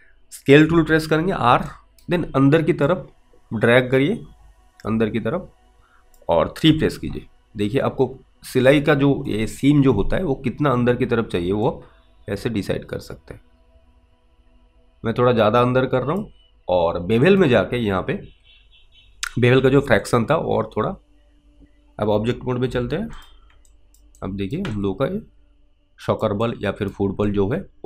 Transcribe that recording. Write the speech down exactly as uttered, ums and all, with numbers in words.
Scale tool press करेंगे are, then अंदर की तरफ ड्रैग करिए, अंदर की तरफ, और थ्री प्रेस कीजिए। देखिए आपको सिलाई का जो ये सीम जो होता है वो कितना अंदर की तरफ चाहिए वो ऐसे डिसाइड कर सकते हैं। मैं थोड़ा ज़्यादा अंदर कर रहा हूँ और बेवल में जाके यहाँ पे बेवल का जो फ्रैक्शन था और थोड़ा, अब ऑब्जेक्ट मोड में चलते हैं। अब देखिए हम लोग का शॉकर बल या फिर फुटबॉल जो है